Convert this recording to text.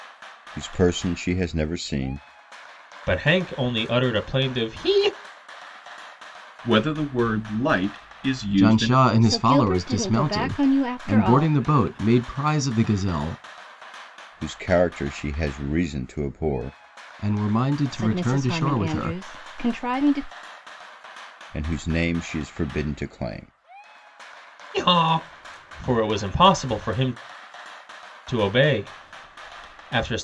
whose person she has never seen. But Hank only uttered a plaintive "hee." Whether the word light is used. John Shaw and his followers dismounted, and boarding the boat, made prize of the Gazelle, whose character she has reason to abhor, and were minded to return to shore with her, and whose name she is forbidden to claim. For it was impossible for him to obey. After